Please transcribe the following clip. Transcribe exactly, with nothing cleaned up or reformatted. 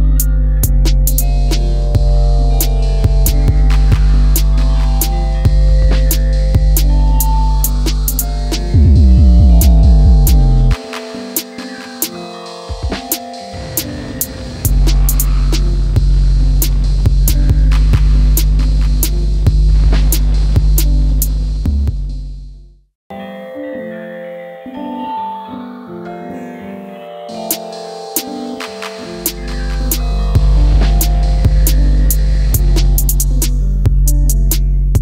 (no speech)